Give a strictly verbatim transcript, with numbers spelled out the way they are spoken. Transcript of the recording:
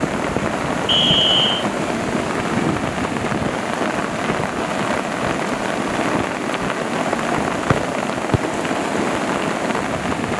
(no speech)